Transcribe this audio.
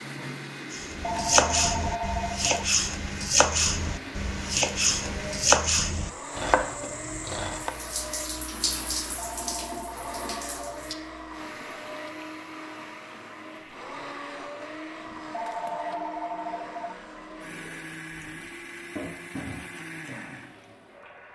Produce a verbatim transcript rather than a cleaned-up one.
(no speech)